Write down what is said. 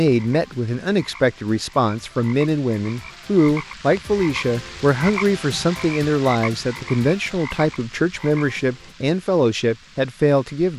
aid met with an unexpected response from men and women who, like Felicia, were hungry for something in their lives that the conventional type of church membership and fellowship had failed to give them.